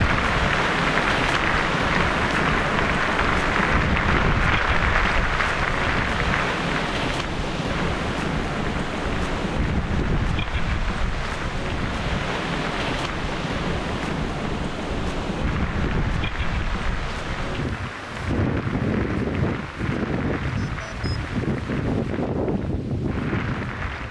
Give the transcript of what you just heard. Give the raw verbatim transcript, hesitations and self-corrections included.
(no speech)